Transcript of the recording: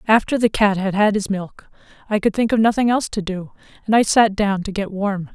After the cat had had his milk, I could think of nothing else to do, and I sat down to get warm.